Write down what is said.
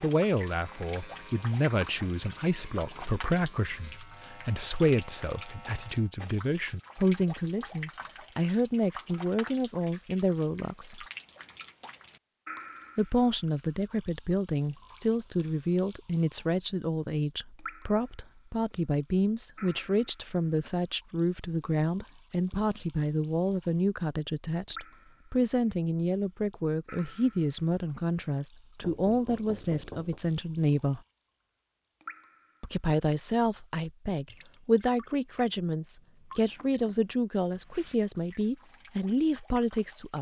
The whale, therefore, would never choose an ice block for prayer cushion, and sway itself in attitudes of devotion. Pausing to listen, I heard next the working of oars in their rowlocks. A portion of the decrepit building still stood revealed in its wretched old age, propped partly by beams which reached from the thatched roof to the ground, and partly by the wall of a new cottage attached, presenting in yellow brickwork a hideous modern contrast to all that was left of its ancient neighbor. Occupy thyself, I beg, with thy Greek regiments, get rid of the Jew girl as quickly as may be, and leave politics to us.